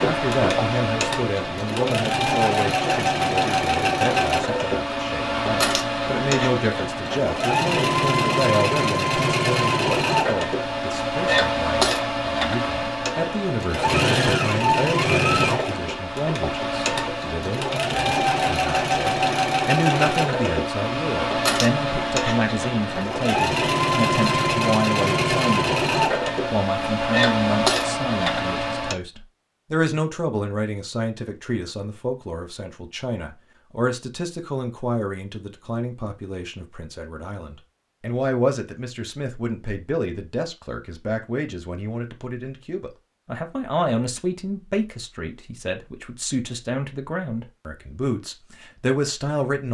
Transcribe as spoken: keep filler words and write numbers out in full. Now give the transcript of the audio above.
After that, the man had stood out, and the woman had to throw away chicken feed every day to bed last to shake it down. But it made no difference to Jeff. His mother was going away already, and he was going to work until his first night at the university of Irvine Acquisition of Languages, living and knew nothing of the outside world. Then he picked up a magazine from the table and attempted to while away the time with it, while my companion munched silently at his toast. There is no trouble in writing a scientific treatise on the folklore of central China, or a statistical inquiry into the declining population of Prince Edward Island. And why was it that Mister Smith wouldn't pay Billy, the desk clerk, his back wages when he wanted to put it into Cuba? I have my eye on a suite in Baker Street, he said, which would suit us down to the ground. American boots. There was style written